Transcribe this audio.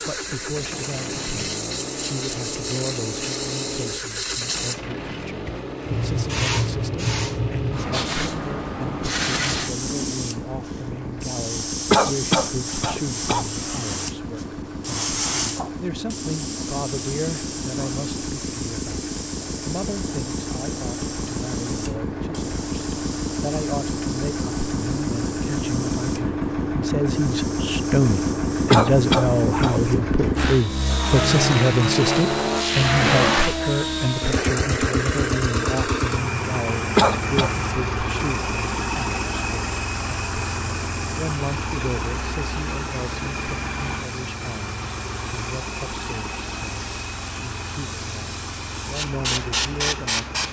But before she began cooking, she would have to draw those hidden new places in every feature, obsessing over the system and using the finger and picture into a little room off the main gallery where she could chew through hours' work. "There's something, father dear, that I must speak to you about. Mother thinks I ought to marry Lord Chiselhurst, that I ought to make up to him and catch him if I can. Says he's stony and doesn't know how he'll pull through." But Cissy had insisted, and he had put her and the picture into a little room off the main gallery where he could chew through hours' work. When lunch was over, Cissy and Elsie took each other's arms and went upstairs to bed. She was feeling well. One morning the wheels on the